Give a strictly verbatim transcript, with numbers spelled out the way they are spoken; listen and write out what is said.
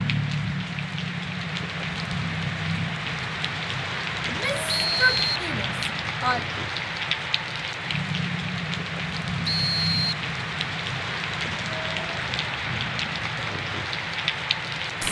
Mister Phoenix. Uh,